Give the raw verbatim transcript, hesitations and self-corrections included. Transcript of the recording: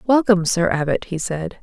"Welcome, Sir Abbot," he said.